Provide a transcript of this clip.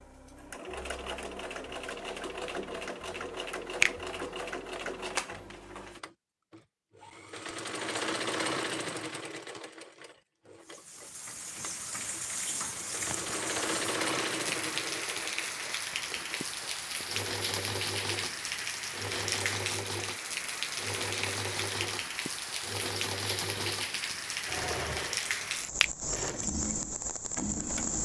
(no speech)